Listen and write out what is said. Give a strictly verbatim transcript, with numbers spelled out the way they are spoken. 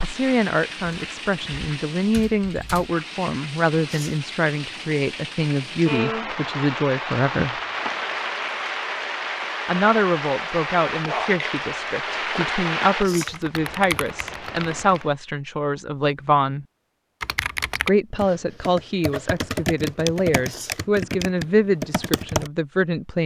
Assyrian art found expression in delineating the outward form rather than in striving to create a thing of beauty, which is a joy forever. Another revolt broke out in the Kirki district, between the upper reaches of the Tigris and the southwestern shores of Lake Van. The great palace at Kalkhi was excavated by Layard, who has given a vivid description of the verdant plain